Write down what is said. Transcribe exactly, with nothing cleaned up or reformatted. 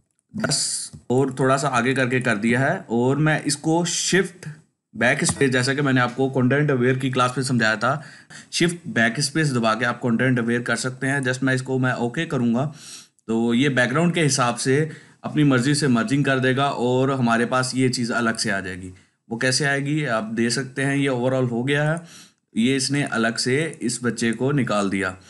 दस और थोड़ा सा आगे करके कर दिया है, और मैं इसको शिफ्ट बैक स्पेस, जैसा कि मैंने आपको कंटेंट अवेयर की क्लास में समझाया था, शिफ्ट बैक स्पेस दबा के आप कंटेंट अवेयर कर सकते हैं। जस्ट मैं इसको मैं ओके करूँगा तो ये बैकग्राउंड के हिसाब से अपनी मर्ज़ी से मर्जिंग कर देगा और हमारे पास ये चीज़ अलग से आ जाएगी। वो कैसे आएगी आप दे सकते हैं। ये ओवरऑल हो गया है, ये इसने अलग से इस बच्चे को निकाल दिया।